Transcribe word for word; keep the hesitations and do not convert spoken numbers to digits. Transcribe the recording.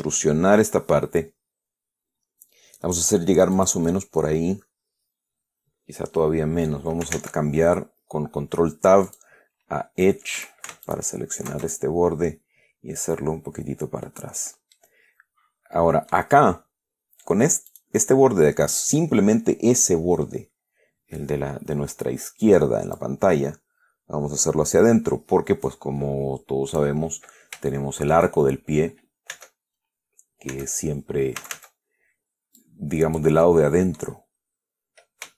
torsionar esta parte. Vamos a hacer llegar más o menos por ahí. Quizá todavía menos. Vamos a cambiar con control tab a Edge para seleccionar este borde y hacerlo un poquitito para atrás. Ahora acá, con este, este borde de acá, simplemente ese borde, el de, la, de nuestra izquierda en la pantalla, vamos a hacerlo hacia adentro porque, pues como todos sabemos, tenemos el arco del pie que es siempre, digamos, del lado de adentro.